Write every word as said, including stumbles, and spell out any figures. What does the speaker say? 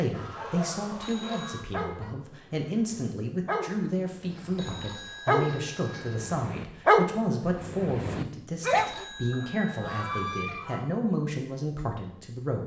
they saw two heads appear above, and instantly withdrew their feet from the bucket, and made a stroke to the side, which was but four feet distant, being careful, as they did, that no motion was imparted to the rope.